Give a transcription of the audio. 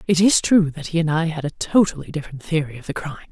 It is true that he and I had a totally different theory of the crime.